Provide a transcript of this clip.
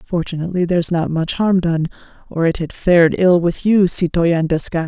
Fortunately, there's not much harm done, or it had fared ill with you, citoyen Desgas.